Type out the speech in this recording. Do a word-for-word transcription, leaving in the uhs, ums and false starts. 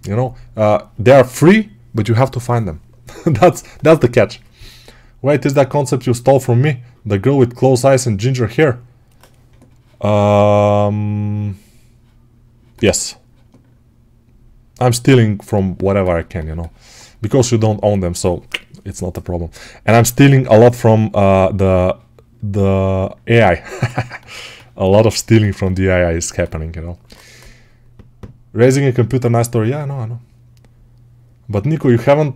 You know, uh, they are free, but you have to find them. that's that's the catch. Wait, is that concept you stole from me? The girl with close eyes and ginger hair? Um, yes. I'm stealing from whatever I can, you know, because you don't own them, so it's not a problem. And I'm stealing a lot from uh, the the A I. A lot of stealing from the A I is happening, you know. Raising a computer, nice story. Yeah, I know, I know. But Nico, you haven't